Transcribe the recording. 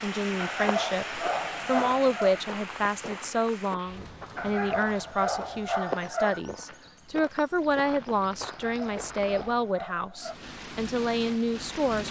and genuine friendship, from all of which I had fasted so long, and in the earnest prosecution of my studies, to recover what I had lost during my stay at Wellwood House, and to lay in new stores